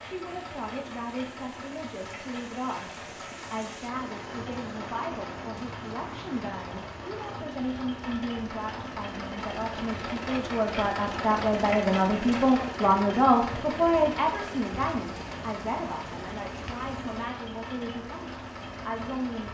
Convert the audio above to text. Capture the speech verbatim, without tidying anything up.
She's in a project that is sacrilegious to leave it off. As Dad is still getting her Bible for his collection done. Do you know if there's anything in being brought up by hand that ought to make people who are brought up that way better than other people? Long ago, before I had ever seen a diamond, I read about them and I tried to imagine what they would become. I was only in